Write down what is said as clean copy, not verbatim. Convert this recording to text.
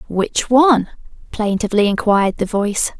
"Which one?" plaintively inquired the voice.